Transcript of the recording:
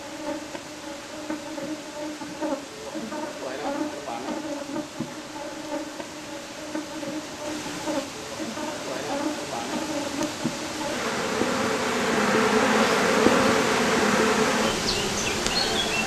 (no speech)